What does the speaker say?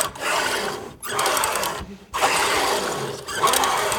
(no speech)